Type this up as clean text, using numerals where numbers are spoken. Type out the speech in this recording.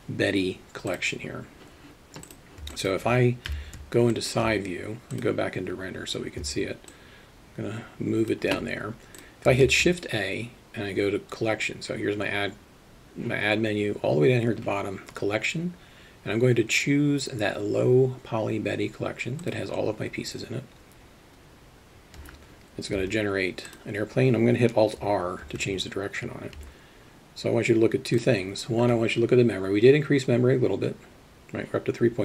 Betty collection here. So if I go into side view and go back into render so we can see it, I'm going to move it down there. If I hit Shift A and I go to collection, so here's my add menu all the way down here at the bottom, collection, and I'm going to choose that low poly Betty collection that has all of my pieces in it. It's going to generate an airplane. I'm going to hit Alt-R to change the direction on it. So I want you to look at two things. One, I want you to look at the memory. We did increase memory a little bit, right? We're up to 3.2.